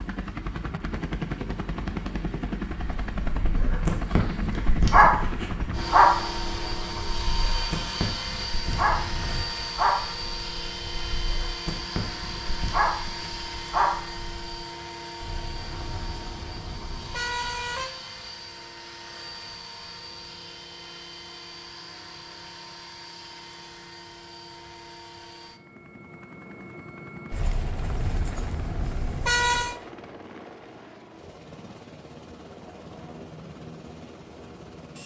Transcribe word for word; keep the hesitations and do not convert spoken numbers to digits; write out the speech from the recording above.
(no speech)